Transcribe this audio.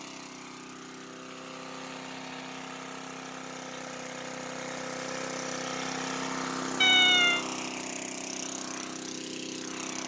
(no speech)